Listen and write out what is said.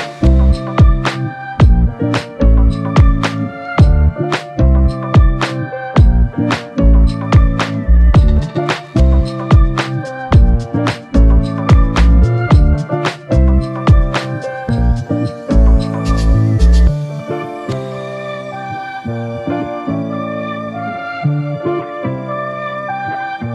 (no speech)